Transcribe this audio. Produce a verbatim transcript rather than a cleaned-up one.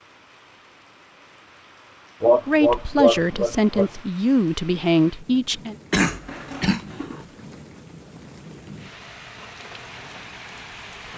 Great pleasure to sentence you to be hanged each and